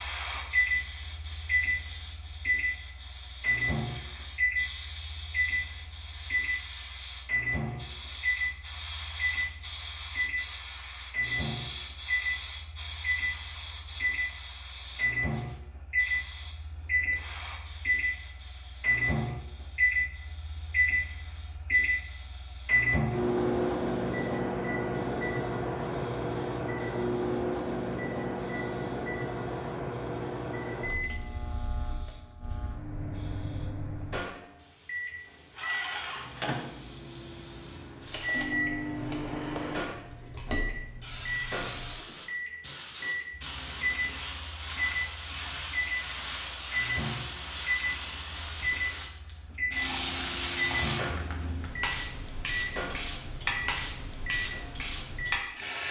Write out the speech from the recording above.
(no speech)